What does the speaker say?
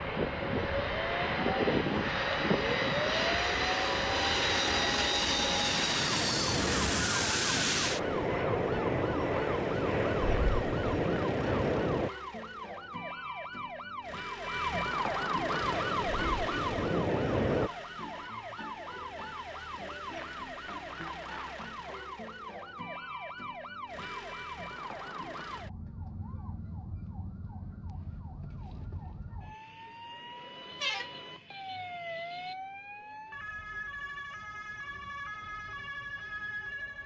(no speech)